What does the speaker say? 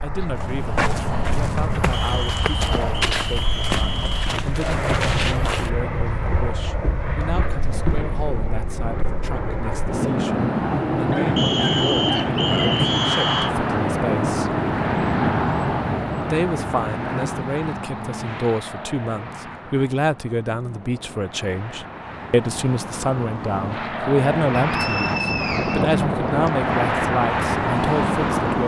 I didn't agree with this. I felt that I was too small to escape the time, and didn't have the room to yearn over a wish. We now cut a square hole in that side of the trunk next to the seashore, and made one of the boards in the ship to fit in the space. The day was fine, and as the rain had kept us indoors for 2 months, we were glad to go down on the beach for a change. As soon as the sun went down, for we had no lamp to use, but as we could now make wax lights, I told Fritz that we